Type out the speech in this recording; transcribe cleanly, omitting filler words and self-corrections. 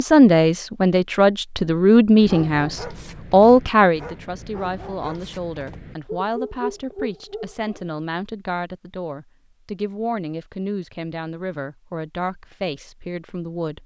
Sundays, when they trudged to the rude meeting house, all carried the trusty rifle on the shoulder, and while the pastor preached, a sentinel mounted guard at the door, to give warning if canoes came down the river, or a dark face peered from the wood.